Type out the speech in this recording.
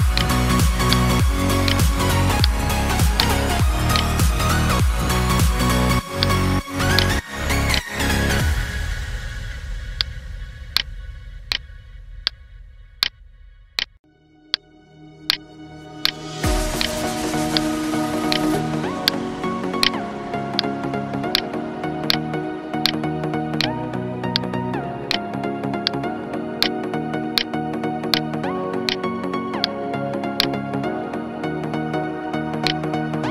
(no speech)